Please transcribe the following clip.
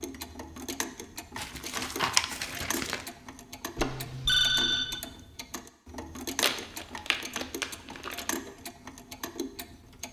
(no speech)